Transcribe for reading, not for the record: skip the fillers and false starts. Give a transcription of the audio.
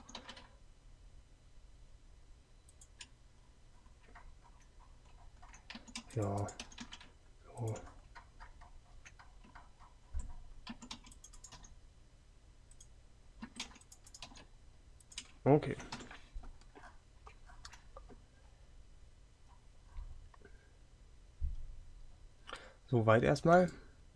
Ja, so. Okay. Soweit erstmal.